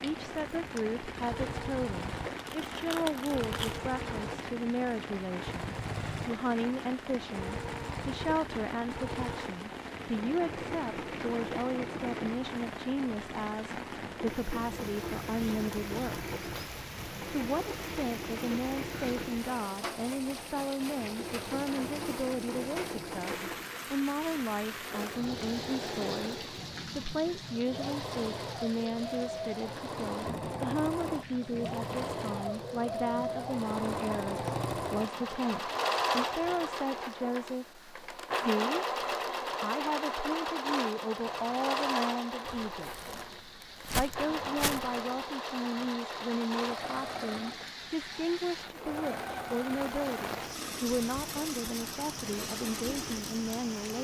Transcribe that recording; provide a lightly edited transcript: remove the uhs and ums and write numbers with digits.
Each separate group has its totem, its general rules with reference to the marriage relation, to hunting and fishing, to shelter and protection. Do you accept George Eliot's definition of genius as the capacity for unlimited work? To what extent does a man's faith in God and in his fellow men determine his ability to win success? In modern life, as in the ancient story, the place usually suits the man who is fitted to fill it. The home of the Hebrews at this time, like that of the modern Arabs, was the tent. And Pharaoh said to Joseph, "See, I have appointed you over all the land of Egypt." Like those worn by wealthy Chinese when in native costumes, distinguished the rich or the nobility, who were not under the necessity of engaging in manual labor.